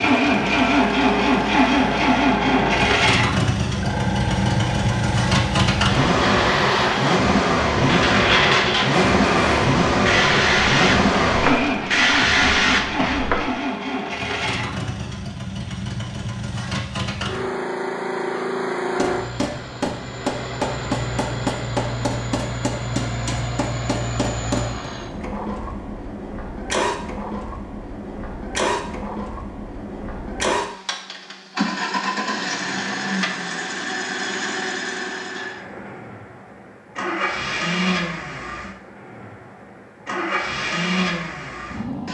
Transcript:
(no speech)